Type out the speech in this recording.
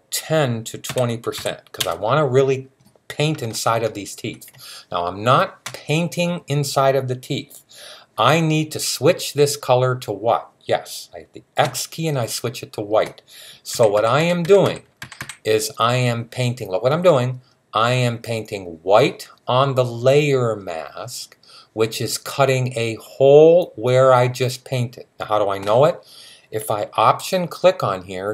10 to 20% because I want to really paint inside of these teeth. Now I'm not painting inside of the teeth. I need to switch this color to what? Yes, I hit the X key and I switch it to white. So what I am doing is I am painting, look what I'm doing, I am painting white on the layer mask, which is cutting a hole where I just painted. Now how do I know it? If I option click on here,